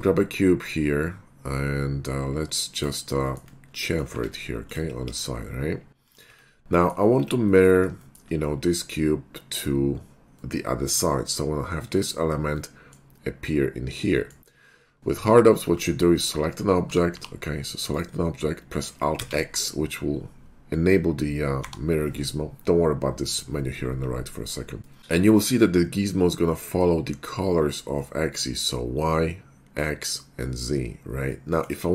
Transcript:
grab a cube here, and let's just chamfer it here, okay, on the side, right? Now I want to mirror, you know, this cube to the other side, so I want to have this element appear in here. With hard ups, what you do is select an object, okay, so select an object, press Alt X, which will enable the mirror gizmo. Don't worry about this menu here on the right for a second. And you will see that the gizmo is going to follow the colors of axes, so Y, X, and Z, right? Now, if I